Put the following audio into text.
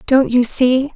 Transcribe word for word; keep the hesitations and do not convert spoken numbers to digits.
Don't you see?